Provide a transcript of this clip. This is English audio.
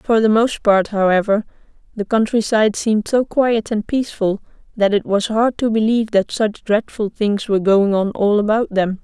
For the most part, however, the countryside seemed so quiet and peaceful that it was hard to believe that such dreadful things were going on all about them.